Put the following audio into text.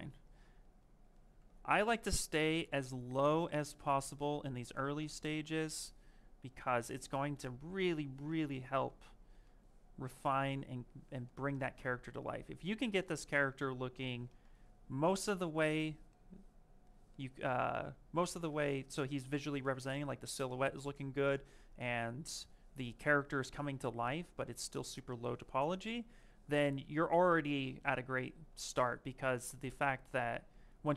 I like to stay as low as possible in these early stages because it's going to really, really help refine and bring that character to life. If you can get this character looking most of the way so he's visually representing, like the silhouette is looking good and the character is coming to life, but it's still super low topology, then you're already at a great start, because the fact that